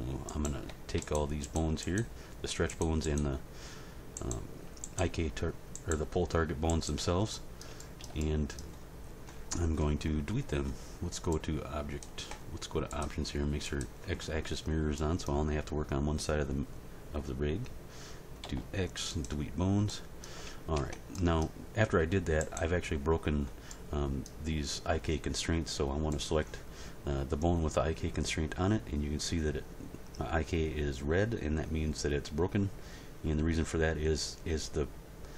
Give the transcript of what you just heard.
I'm going to take all these bones here, the stretch bones and the or the pull target bones themselves, and I'm going to delete them. Let's go to object. Let's go to options here and make sure X-axis mirror is on, so I only have to work on one side of the rig. Do X and delete bones. Alright, now after I did that, I've actually broken these IK constraints, so I want to select the bone with the IK constraint on it, and you can see that IK is red, and that means that it's broken. And the reason for that is the